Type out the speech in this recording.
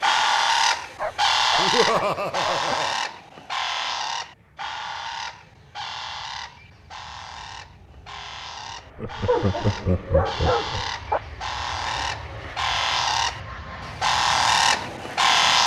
(no speech)